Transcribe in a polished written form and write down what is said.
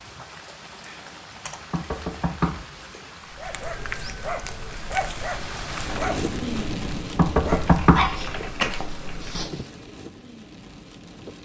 (no speech)